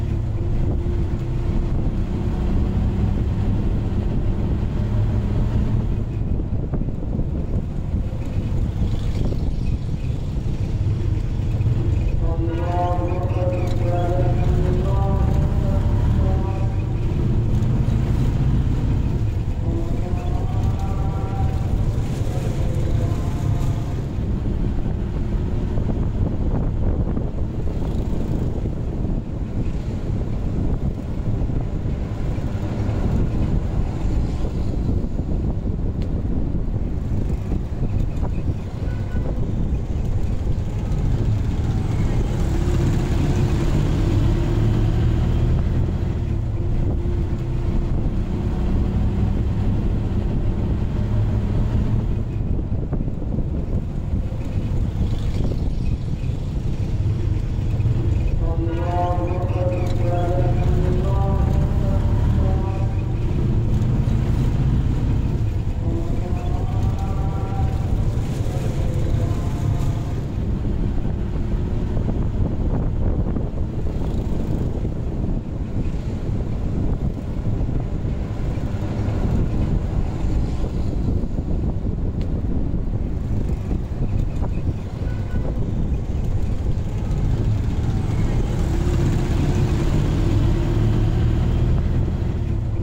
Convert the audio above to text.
(no speech)